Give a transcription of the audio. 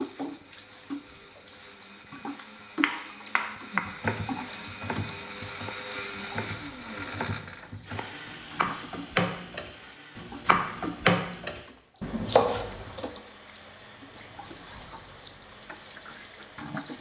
(no speech)